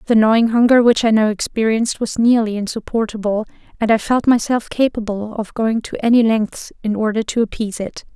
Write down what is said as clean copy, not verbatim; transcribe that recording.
The gnawing hunger which I now experienced was nearly insupportable, and I felt myself capable of going to any lengths in order to appease it.